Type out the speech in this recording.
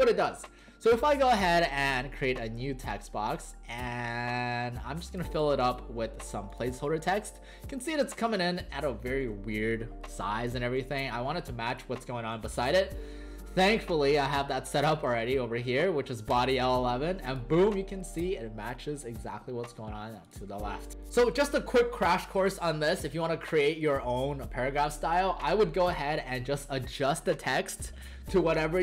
what it does. So if I go ahead and create a new text box, and I'm just gonna fill it up with some placeholder text, you can see it's coming in at a very weird size and everything. I want it to match what's going on beside it. Thankfully, I have that set up already over here, which is body L11, and boom, you can see it matches exactly what's going on to the left. So just a quick crash course on this. If you want to create your own paragraph style, I would go ahead and just adjust the text to whatever